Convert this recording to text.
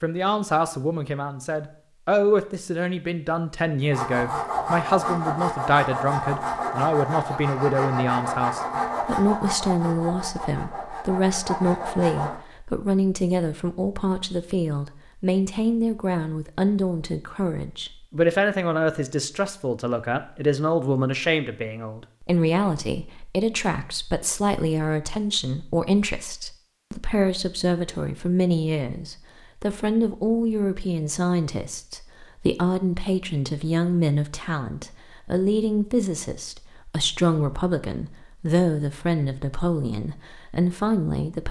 From the almshouse, a woman came out and said, "Oh, if this had only been done 10 years ago, my husband would not have died a drunkard, and I would not have been a widow in the almshouse." But notwithstanding the loss of him, the rest did not flee, but running together from all parts of the field, maintained their ground with undaunted courage. But if anything on earth is distressful to look at, it is an old woman ashamed of being old. In reality, it attracts but slightly our attention or interest. The Paris Observatory for many years, the friend of all European scientists, the ardent patron of young men of talent, a leading physicist, a strong Republican, though the friend of Napoleon, and finally the